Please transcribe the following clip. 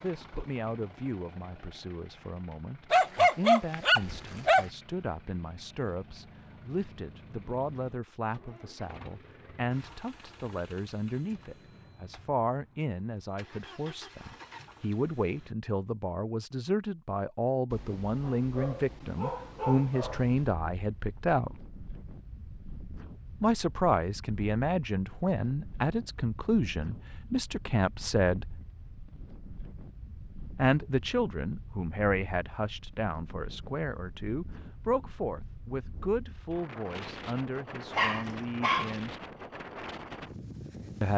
This put me out of view of my pursuers for a moment, and in that instant I stood up in my stirrups, lifted the broad leather flap of the saddle, and tucked the letters underneath it, as far in as I could force them. He would wait until the bar was deserted by all but the one lingering victim whom his trained eye had picked out. My surprise can be imagined when, at its conclusion, Mr. Camp said, and the children, whom Harry had hushed down for a square or two, broke forth with good full voice under his strong lead in